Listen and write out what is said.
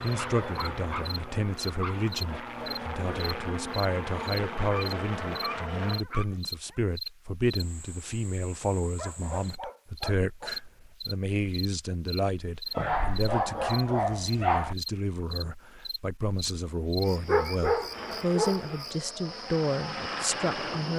He instructed her daughter in the tenets of her religion, and taught her to aspire to higher powers of intellect and an independence of spirit forbidden to the female followers of Muhammad. The Turk, amazed and delighted, endeavored to kindle the zeal of his deliverer by promises of reward and wealth. Closing of a distant door struck on her